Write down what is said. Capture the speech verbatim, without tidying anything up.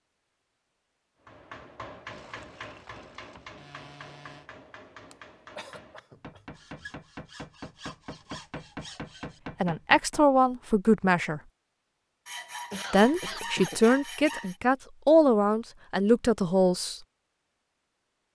And an extra one for good measure. Then she turned Kit and Kat all around and looked at the holes.